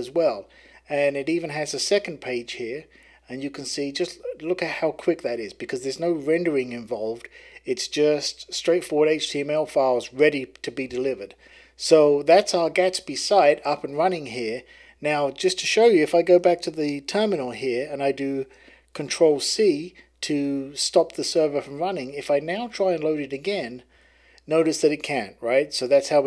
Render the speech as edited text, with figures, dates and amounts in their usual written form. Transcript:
as well. And it even has a second page here, and you can see, just look at how quick that is, because there's no rendering involved. It's just straightforward HTML files ready to be delivered. So that's our Gatsby site up and running here. Now, just to show you, if I go back to the terminal here and I do Control-C to stop the server from running, if I now try and load it again, notice that it can't, right? So that's how